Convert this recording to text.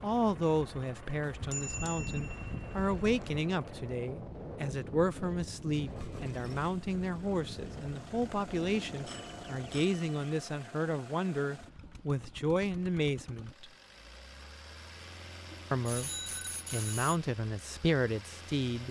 All those who have perished on this mountain are awakening up today, as it were from a sleep, and are mounting their horses, and the whole population are gazing on this unheard of wonder with joy and amazement. From Earth, and mounted on a spirited steed,